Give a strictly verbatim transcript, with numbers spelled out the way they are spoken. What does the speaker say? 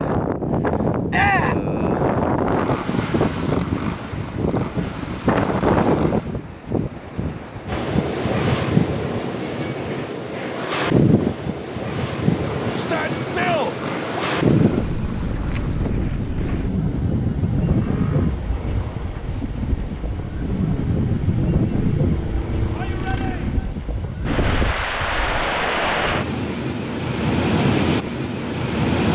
Ass! Stand still!